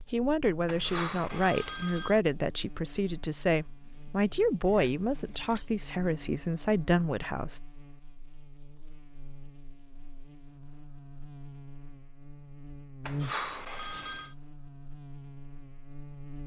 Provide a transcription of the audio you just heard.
He wondered whether she was not right, and regretted that she proceeded to say, "My dear boy, you mustn't talk these heresies inside Dunwood House."